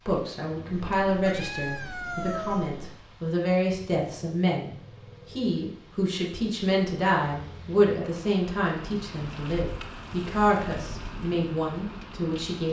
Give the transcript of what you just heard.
books I would compile a register, with a comment of the various deaths of men. He who should teach men to die would at the same time teach them to live. Epicharachus made one, to which he gave